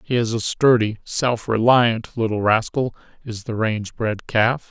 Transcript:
He is a sturdy, self-reliant little rascal, is the range-bred calf.